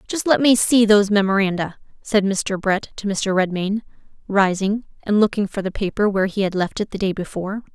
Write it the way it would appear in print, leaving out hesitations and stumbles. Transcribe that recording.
Just let me see those memoranda, said Mr. Brett to Mr. Redmain, rising and looking for the paper where he had left it the day before.